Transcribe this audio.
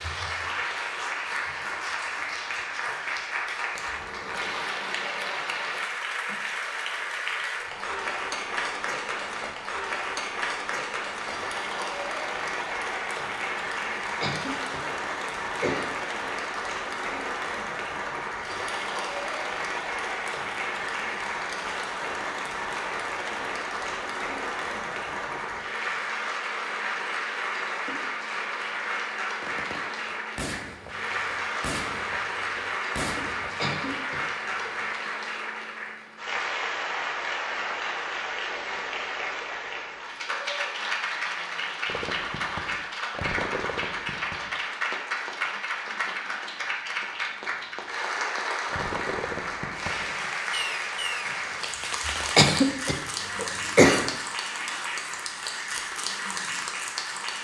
(no speech)